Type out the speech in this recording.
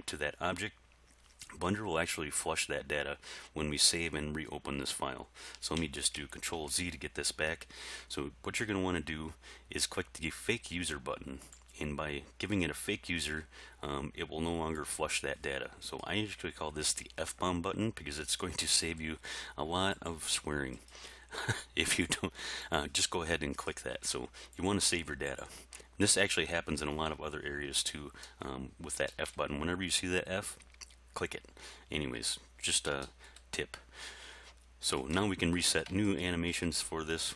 to that object, Blender will actually flush that data when we save and reopen this file. So let me just do Control-Z to get this back. So what you're going to want to do is click the fake user button, and by giving it a fake user, it will no longer flush that data. So I usually call this the F-bomb button because it's going to save you a lot of swearing. If you don't, just go ahead and click that. So you want to save your data. This actually happens in a lot of other areas too, with that F button. Whenever you see that F, click it. Anyways, just a tip. So now we can reset new animations for this.